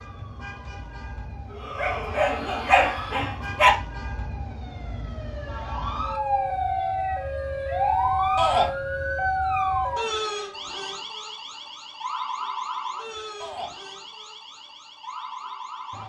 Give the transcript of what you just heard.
(no speech)